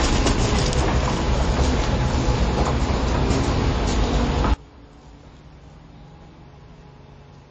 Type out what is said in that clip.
(no speech)